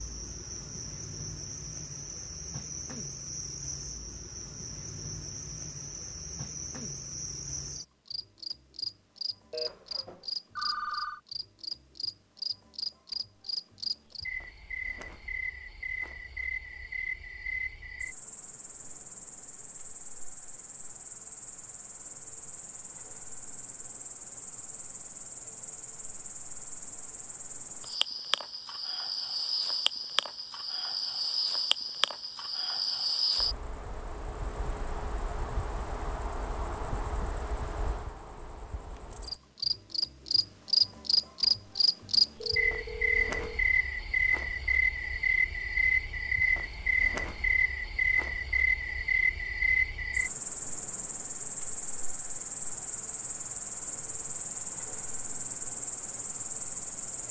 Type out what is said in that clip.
(no speech)